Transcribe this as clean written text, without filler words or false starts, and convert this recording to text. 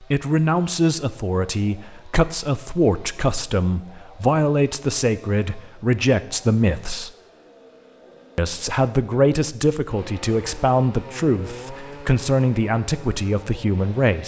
It renounces authority, cuts athwart custom, violates the sacred, rejects the myths. Had the greatest difficulty to expound the truth concerning the antiquity of the human race.